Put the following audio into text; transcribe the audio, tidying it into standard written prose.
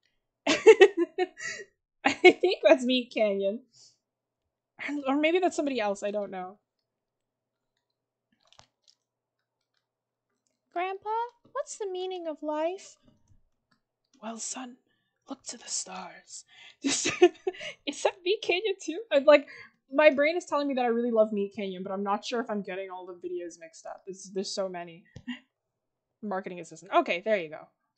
I think that's me, Canyon. Or maybe that's somebody else, I don't know. Grandpa, what's the meaning of life? Well, son, look to the stars. Is that Meat Canyon too? Like, my brain is telling me that I really love Meat Canyon, but I'm not sure if I'm getting all the videos mixed up. There's so many. Marketing assistant. Okay, there you go.